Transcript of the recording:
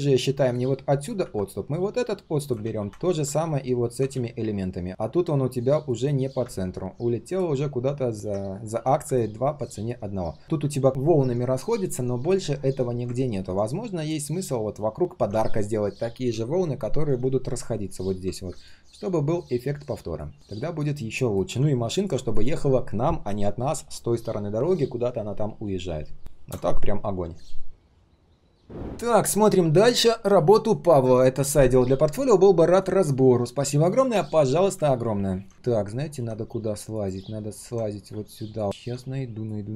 считаем не вот отсюда отступ, мы вот этот отступ берем. То же самое и вот с этими элементами. А тут он у тебя уже не по центру. Улетел уже куда-то за акцией 2 по цене 1. Тут у тебя волнами расходится, но больше этого нигде нету. Возможно, есть смысл вот вокруг подарка сделать такие же волны, которые будут расходиться вот здесь вот, чтобы был эффект повтора. Тогда будет еще лучше. Ну и машинка, чтобы ехала к нам, а не от нас, с той стороны дороги, куда-то она там уезжает. А так прям огонь. Так, смотрим дальше работу Павла. Это сайт делал для портфолио, был бы рад разбору. Спасибо огромное, пожалуйста, огромное. Так, знаете, надо куда слазить? Надо слазить вот сюда. Сейчас найду.